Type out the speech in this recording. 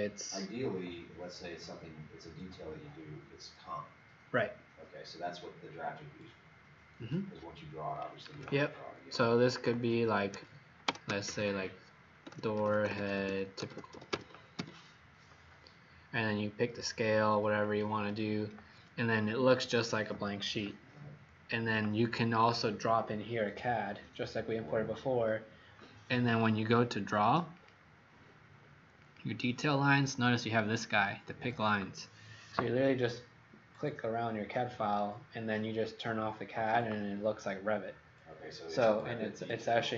It's ideally, let's say it's a detail that you do, it's common. Right. Okay, so that's what the draft would use. Because once you draw it, obviously you don't draw it again. So this could be like, let's say like door head typical. And then you pick the scale, whatever you want to do, and then it looks just like a blank sheet. And then you can also drop in here a CAD, just like we imported before. And then when you go to draw your detail lines, notice you have this guy, the pick lines. So you literally just click around your CAD file, and then you just turn off the CAD, and it looks like Revit. Okay, so and it's actually